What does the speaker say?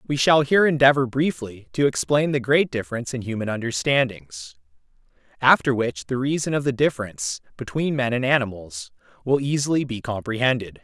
We shall here endeavor briefly to explain the great difference in human understandings, after which the reason of the difference between men and animals will easily be comprehended.